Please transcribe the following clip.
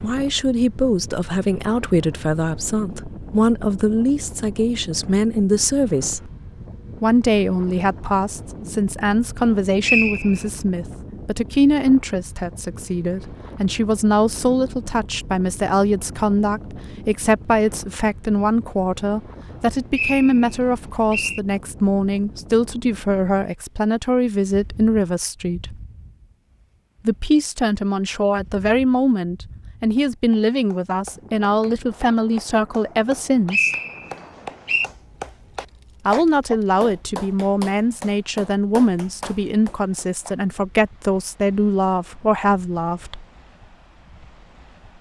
Why should he boast of having outwitted Father Absinthe, one of the least sagacious men in the service? 1 day only had passed since Anne's conversation with Mrs. Smith, but a keener interest had succeeded, and she was now so little touched by Mr. Elliott's conduct, except by its effect in one quarter, that it became a matter of course the next morning still to defer her explanatory visit in Rivers Street. The peace turned him on shore at the very moment, and he has been living with us in our little family circle ever since. I will not allow it to be more man's nature than woman's to be inconsistent and forget those they do love or have loved.